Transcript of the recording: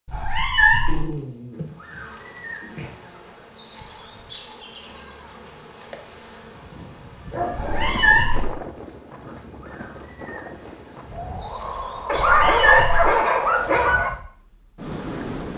(no speech)